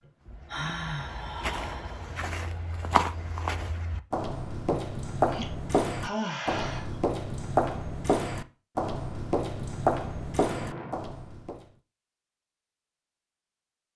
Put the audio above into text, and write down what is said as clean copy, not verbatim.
(no speech)